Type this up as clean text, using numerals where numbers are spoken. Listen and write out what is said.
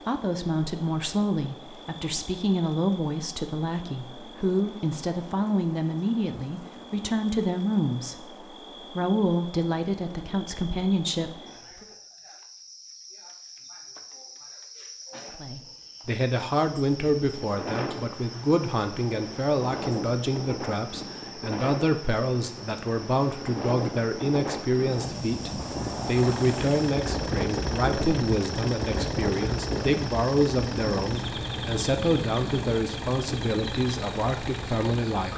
Athos mounted more slowly, after speaking in a low voice to the lackey, who, instead of following them immediately, returned to their rooms. Raoul, delighted at the Count's companionship, They had a hard winter before them, but with good hunting and fair luck in dodging the traps and other perils that were bound to dog their inexperienced feet, they would return next spring, ripe with wisdom and experience, dig burrows of their own, and settle down to the responsibilities of Arctic family life.